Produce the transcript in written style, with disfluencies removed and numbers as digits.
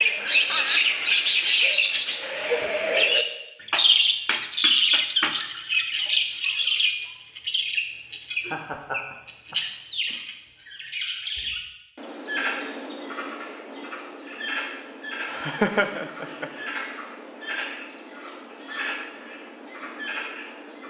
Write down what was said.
(no speech)